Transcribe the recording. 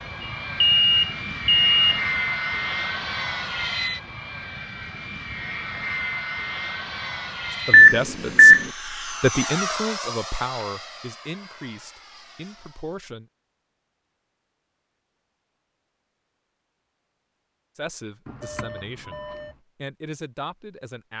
Of despots, that the influence of a power is increased in proportion to excessive dissemination, and it is adopted as an